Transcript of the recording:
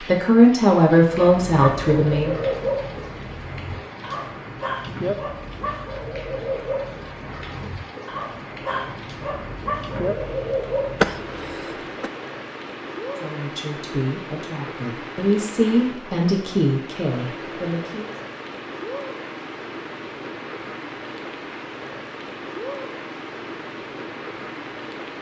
The current, however, flows out through the main. Yep. Nature to be attracted. AC and a key K. When the key.